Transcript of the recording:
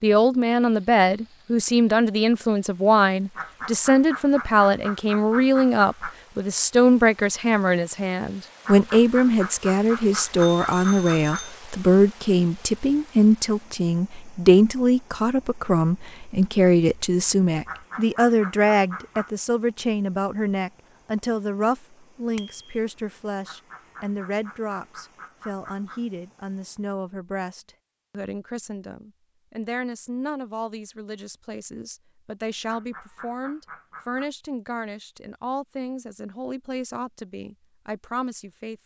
The old man on the bed, who seemed under the influence of wine, descended from the pallet and came reeling up with a stonebreaker's hammer in his hand. When Abram had scattered his store on the rail, the bird came tipping and tilting, daintily caught up a crumb, and carried it to the sumac. The other dragged at the silver chain about her neck until the rough links pierced her flesh, and the red drops fell unheeded on the snow of her breast. Good in Christendom, and there is none of all these religious places, but they shall be performed, furnished and garnished in all things as an holy place ought to be, I promise you faithfully.